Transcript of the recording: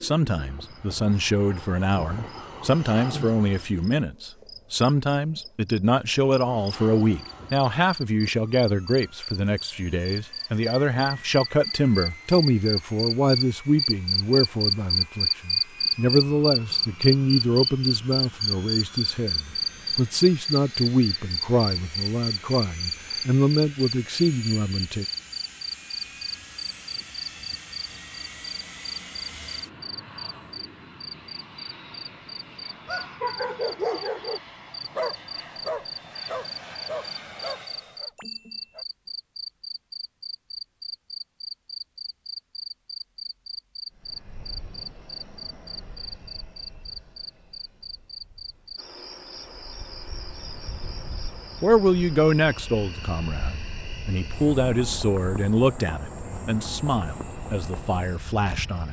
Sometimes the sun showed for an hour, sometimes for only a few minutes. Sometimes it did not show at all for a week. Now half of you shall gather grapes for the next few days, and the other half shall cut timber. Tell me, therefore, why this weeping, and wherefore thine affliction? Nevertheless, the king neither opened his mouth nor raised his head. But cease not to weep and cry with a loud crying, and lament with exceeding lamentation. Where will you go next, old comrade? And he pulled out his sword and looked at it, and smiled as the fire flashed on it.